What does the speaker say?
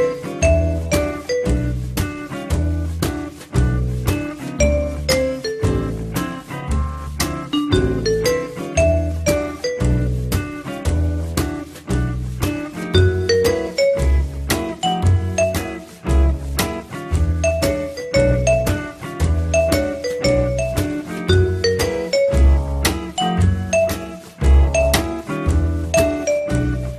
(no speech)